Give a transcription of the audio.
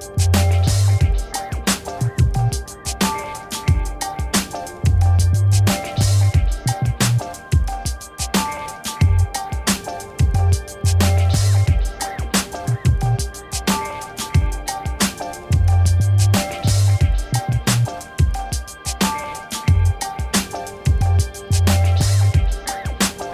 (no speech)